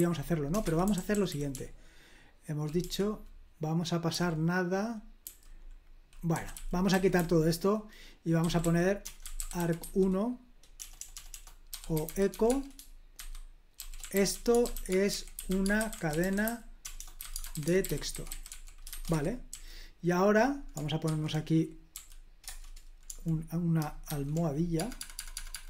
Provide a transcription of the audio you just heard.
Vamos a hacerlo, ¿no? Pero vamos a hacer lo siguiente. Hemos dicho, vamos a pasar nada. Bueno, vamos a quitar todo esto y vamos a poner arc1 o echo. Esto es una cadena de texto. Vale. Y ahora vamos a ponernos aquí una almohadilla.